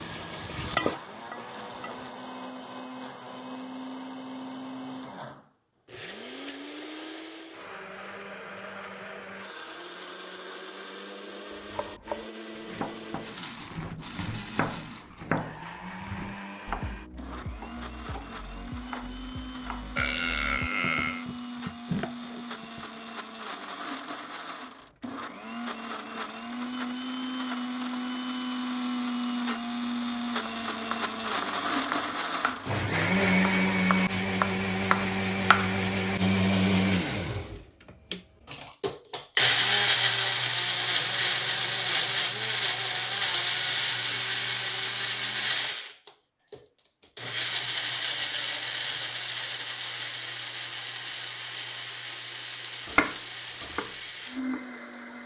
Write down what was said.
(no speech)